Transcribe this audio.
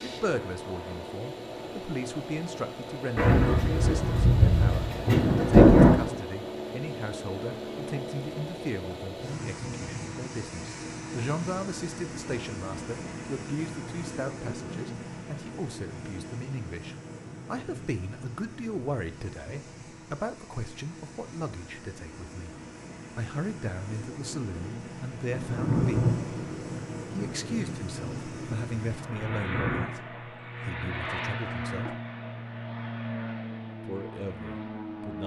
If burglars wore uniform, the police would be instructed to render appropriate assistance in their power and to take into custody any householder attempting to interfere with them in the execution of their business. The gendarme assisted the station master to abuse the two stout passengers, and he also abused them in English. I have been a good deal worried today about the question of what luggage to take with me. I hurried down into the saloon and there found B. He excused himself for having left me alone all night. He knew what had troubled himself. Forever.